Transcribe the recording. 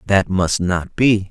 That must not be.